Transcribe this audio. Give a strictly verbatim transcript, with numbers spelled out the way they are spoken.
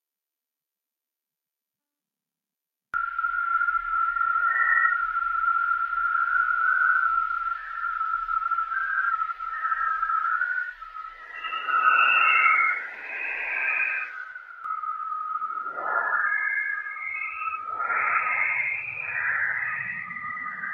(no speech)